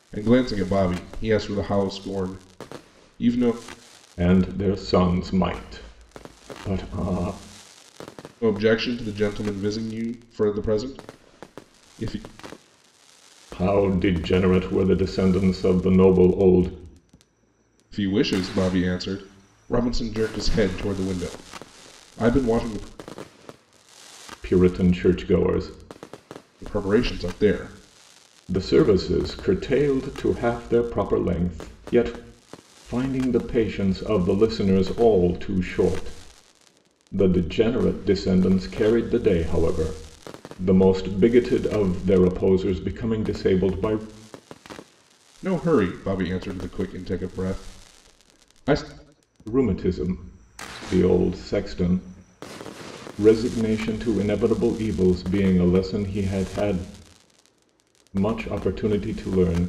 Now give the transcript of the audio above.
And glancing at Bobby, he asked with a hollow scorn, And their sons might. But, No objection to the gentleman visiting you for the present? How degenerate were the descendants of the noble old... If he wishes, Bobby answered. Robinson jerked his head toward the window. I've been watching the... Puritan churchgoers. The preparations up there. The services curtailed to half their proper length, yet finding the patience of the listeners all too short. The degenerate descendants carried the day, however, the most bigoted of their opposers becoming disabled by... No hurry, Bobby answered with a quick intake of breath. Rheumatism, the old sexton. Resignation to inevitable evils being a lesson he had had much opportunity to learn.